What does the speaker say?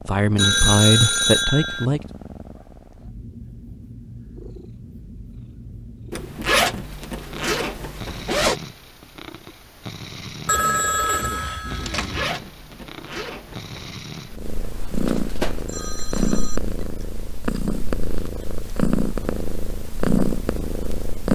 Fireman replied that Tyke liked...